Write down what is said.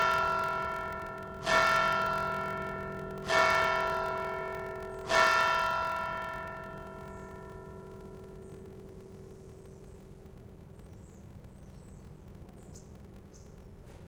(no speech)